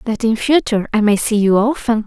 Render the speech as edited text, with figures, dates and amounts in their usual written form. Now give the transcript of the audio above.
that in future I may see you often.